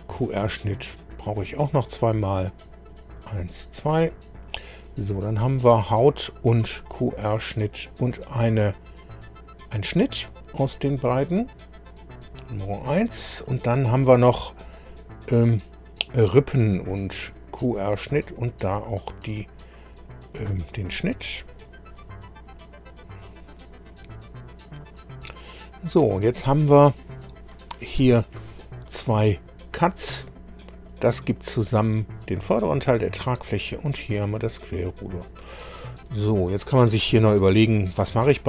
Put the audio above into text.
QR-Schnitt brauche ich auch noch zweimal. 1, 2. So, dann haben wir Haut und QR-Schnitt und ein Schnitt aus den beiden. Nummer 1. Und dann haben wir noch Rippen und QR-Schnitt und da auch den Schnitt. So, und jetzt haben wir hier 2 Cuts. Das gibt zusammen den vorderen Teil der Tragfläche und hier haben wir das Querruder. So, jetzt kann man sich hier noch überlegen, was mache ich